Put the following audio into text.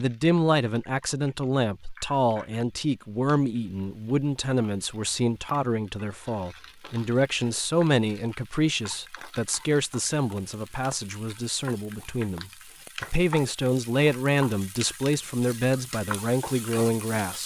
The dim light of an accidental lamp, tall, antique, worm-eaten, wooden tenements were seen tottering to their fall, in directions so many and capricious that scarce the semblance of a passage was discernible between them. The paving stones lay at random, displaced from their beds by the rankly growing grass.